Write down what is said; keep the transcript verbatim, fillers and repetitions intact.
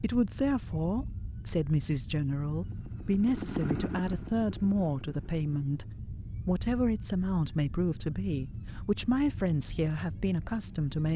It would therefore, said Missus General, be necessary to add a third more to the payment, whatever its amount may prove to be, which my friends here have been accustomed to make